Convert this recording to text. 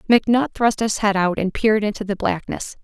McNutt thrust his head out and peered into the blackness.